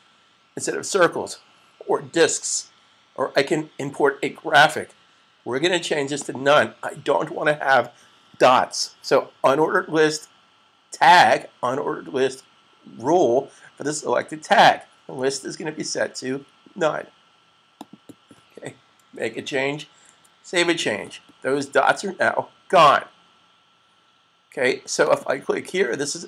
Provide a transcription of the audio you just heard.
instead of circles or discs, or I can import a graphic. We're going to change this to none. I don't want to have dots. So unordered list tag, unordered list rule for the selected tag. The list is going to be set to none. Okay, make a change, save a change. Those dots are now gone. Okay, so if I click here, this is